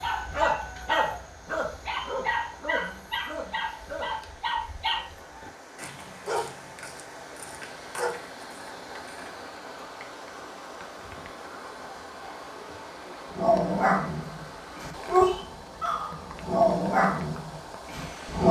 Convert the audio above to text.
(no speech)